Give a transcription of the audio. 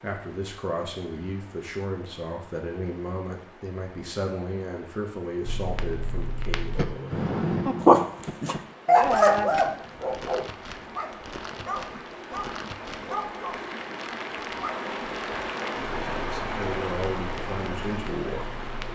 After this crossing, the youth assured himself that at any moment they might be suddenly and fearfully assaulted from the cave below. Plunged into the war.